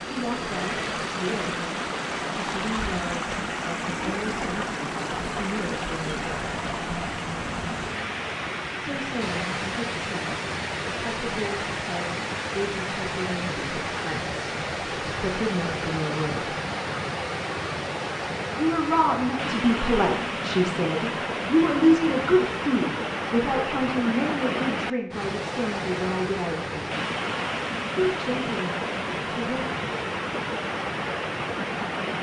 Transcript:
"We were wrong not to be polite," she said. "You were losing a good food without counting many a good drink by the strangers on our way." "Good gentlemen,